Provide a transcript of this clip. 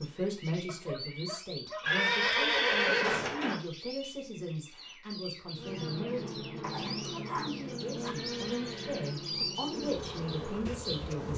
The first magistrate of this state was dictated by the esteem of your fellow citizens and was conferred immunity and constituted a rest and following fair on which may depend the safety of the